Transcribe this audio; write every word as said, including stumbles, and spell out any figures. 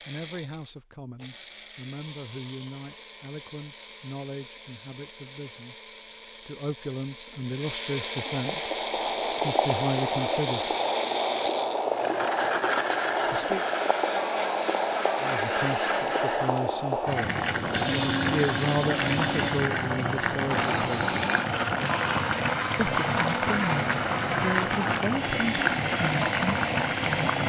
In every House of Commons, a member who unites eloquence, knowledge and habits of business to opulence and illustrious descent must be highly considered. To speak is a task which requires some courage. He is rather an ethical than a historical figure. The fiftieth Premier. There is so plenty to comment on.